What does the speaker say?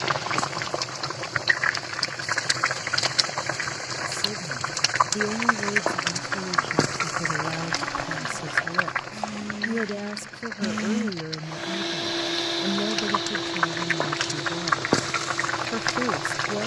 The only words of encouragement he could allow to pass his lips. He had asked for her earlier in the evening, and nobody could tell him where she was. Her face was